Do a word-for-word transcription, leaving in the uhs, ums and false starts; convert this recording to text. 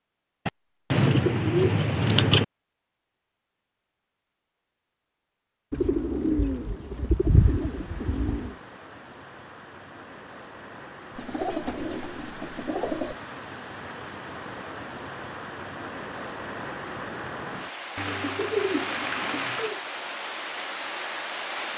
(no speech)